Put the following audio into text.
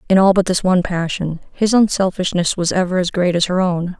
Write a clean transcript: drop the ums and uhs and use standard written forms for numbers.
in all but this one passion. His unselfishness was ever as great as her own,